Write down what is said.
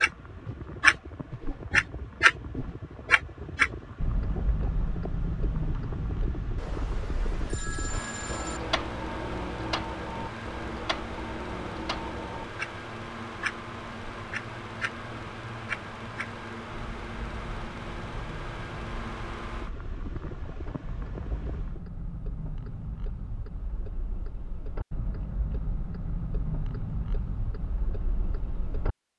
(no speech)